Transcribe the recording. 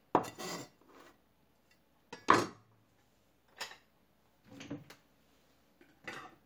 (no speech)